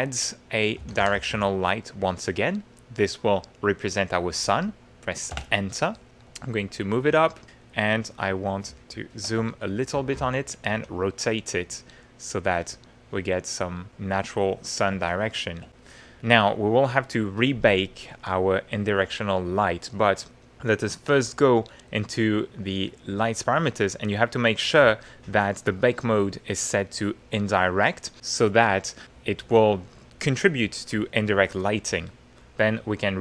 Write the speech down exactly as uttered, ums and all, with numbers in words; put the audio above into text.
adds a directional light once again. This will represent our sun. Press enter. I'm going to move it up and I want to zoom a little bit on it and rotate it so that we get some natural sun direction. Now we will have to rebake our indirectional light, but let us first go into the light's parameters, and you have to make sure that the bake mode is set to indirect so that it will contribute to indirect lighting. Then we can